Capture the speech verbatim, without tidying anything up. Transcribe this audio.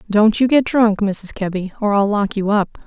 Don't you get drunk, Missus Kebby, or I'll lock you up.